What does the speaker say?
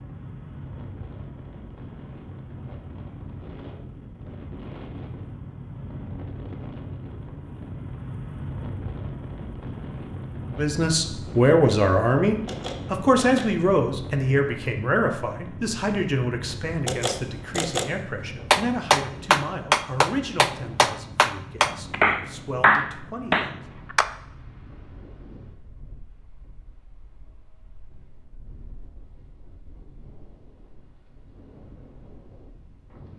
Business. Where was our army? Of course, as we rose and the air became rarefied, this hydrogen would expand against the decreasing air pressure, and at a height of 2 miles, our original 10,000 feet of gas swelled to 20,000.